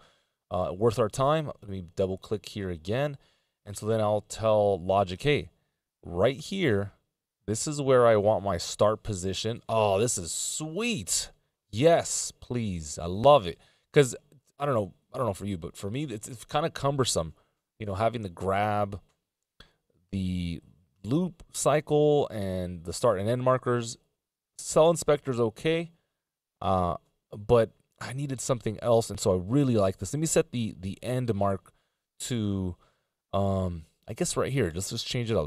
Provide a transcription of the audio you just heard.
worth our time. Let me double click here again. And so then I'll tell Logic, hey, right here, this is where I want my start position. Oh, this is sweet. Yes, please. I love it. Because I don't know for you, but for me, it's kind of cumbersome, you know, having to grab the loop cycle and the start and end markers. Cell inspector is okay, but I needed something else, and so I really like this. Let me set the end mark to, I guess right here. Let's just change it up.